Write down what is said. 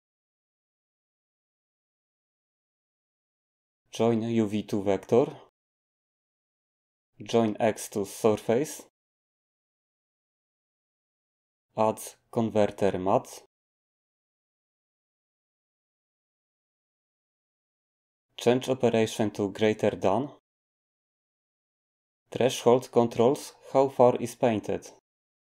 Join UV to vector. Join X to surface. Add converter math. Change operation to greater than. Threshold controls how far is painted.